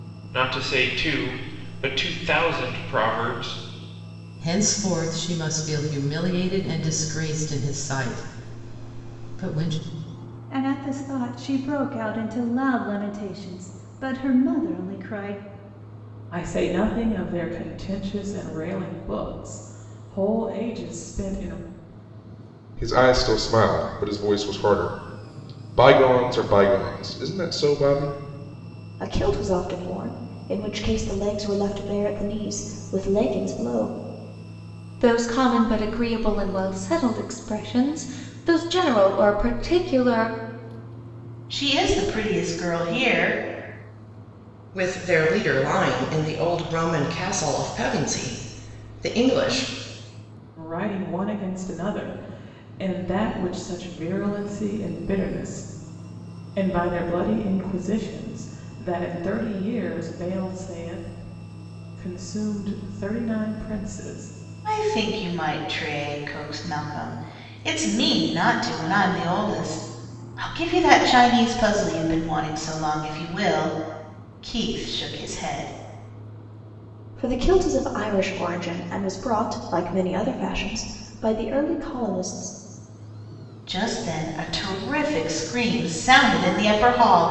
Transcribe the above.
not to say 2, but 2,000 proverbs. Henceforth she must feel humiliated and disgraced in his sight. But when And at this thought she broke out into loud lamentations, but her mother only cried, I say nothing of their contentious and railing books, whole ages spent in them. His eyes still smiled, but his voice was harder. Bygones are bygones. Isn't that so, Bobby? A kilt was often worn, in which case the legs were left bare at the knees, with leggings below. Those common but agreeable and well-settled expressions, those general or particular... She is the prettiest girl here. With their leader lying in the old Roman castle of Pevensey, the English, riding one against another, and that with such virulency and bitterness, and by their bloody inquisitions, that in 30 years, Baal saith, consumed 39 princes. I think you might try, coaxed Malcolm. It's mean not to when I'm the oldest. I'll give you that Chinese puzzle you've been wanting so long, if you will. Keith shook his head. For the kilt is of Irish origin, and was brought, like many other fashions, by the early colonists. Just then a terrific scream sounded in the upper hall,